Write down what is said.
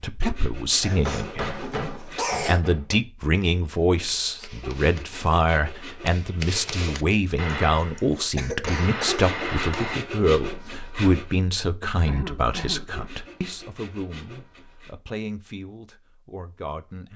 Pepper was singing again, and the deep ringing voice, the red fire, and the misty waving gown all seemed to be mixed up with the little girl who had been so kind about his cut. A piece of a room, a playing field, or a garden.